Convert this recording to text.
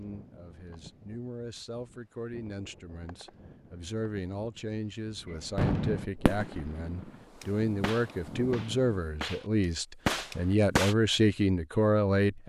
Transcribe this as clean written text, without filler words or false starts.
of his numerous self-recording instruments, observing all changes with scientific acumen, doing the work of two observers at least, and yet ever seeking to correlate